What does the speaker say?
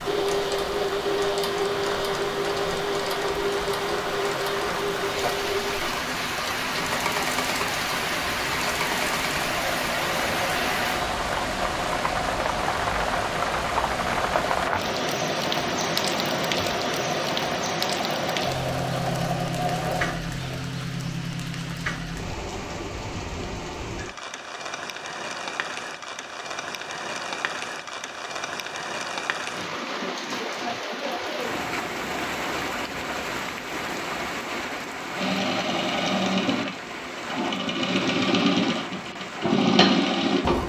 (no speech)